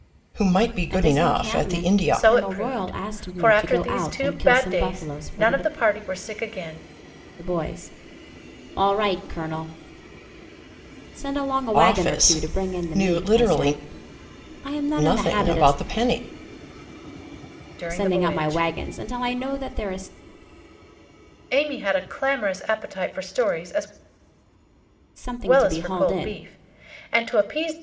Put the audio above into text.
who might be good enough at the India. So it proved, for after these 2 bad days, none of the party were sick again. The boys. All right, Colonel. Send along a wagon or 2 to bring in the knew meat, literally I am not nothing in the about the penny. Sending out my wagons until I know that there is... Amy had a clamorous appetite for stories as something well to be as for cold beef, and to appease